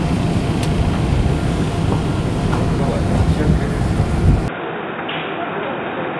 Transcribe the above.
(no speech)